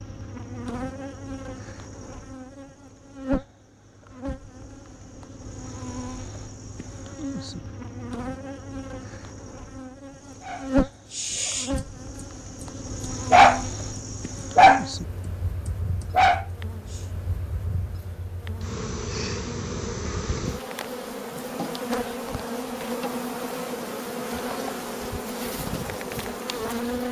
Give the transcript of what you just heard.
(no speech)